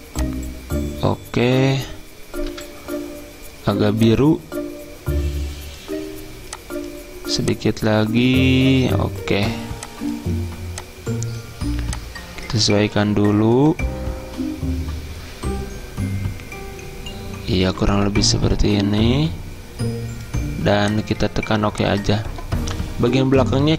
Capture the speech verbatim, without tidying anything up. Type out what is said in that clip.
Oke, agak biru, sedikit lagi. Oke, kita sesuaikan dulu. Iya, kurang lebih seperti ini, dan kita tekan oke aja. Bagian belakangnya